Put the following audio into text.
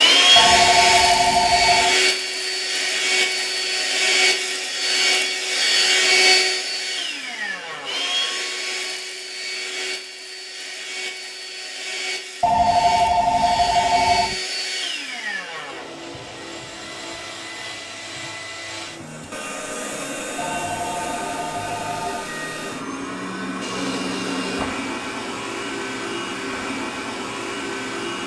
(no speech)